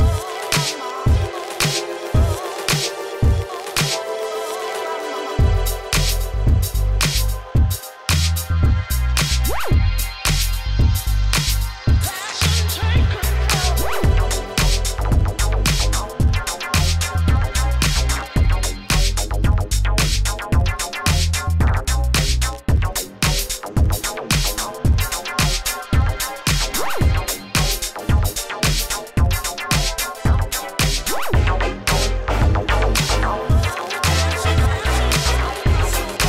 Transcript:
(no speech)